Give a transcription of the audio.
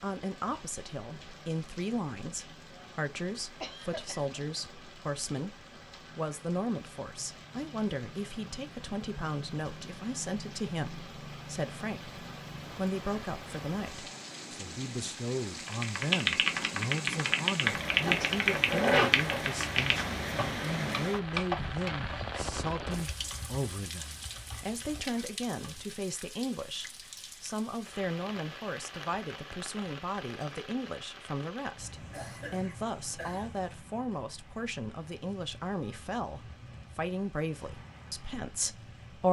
On an opposite hill, in 3 lines, archers, foot soldiers, horsemen, was the Norman force. "I wonder if he'd take a 20-pound note if I sent it to him," said Frank, when they broke up for the night. So he bestowed on them robes of honor and treated them with distinction, and they made him sultan over them. As they turned again to face the English, some of their Norman horse divided the pursuing body of the English from the rest, and thus all that foremost portion of the English army fell, fighting bravely. Pence,